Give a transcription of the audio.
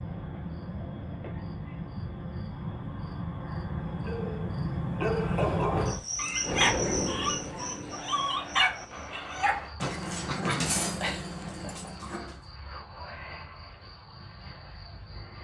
(no speech)